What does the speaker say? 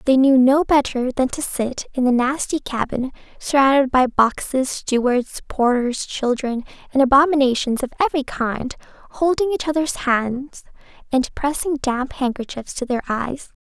They knew no better than to sit in the nasty cabin, surrounded by boxes, stewards, porters, children, and abominations of every kind, holding each other's hands and pressing damp handkerchiefs to their eyes.